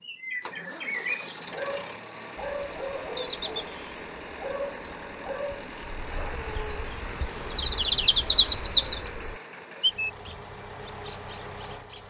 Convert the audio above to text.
(no speech)